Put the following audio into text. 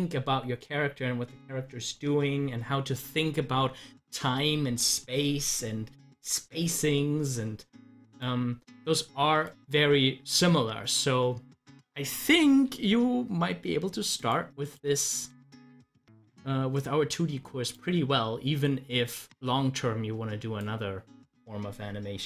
think about your character and what the character's doing, and how to think about time and space and spacings, and those are very similar. So I think you might be able to start with this, with our 2D course pretty well, even if long-term you want to do another form of animation.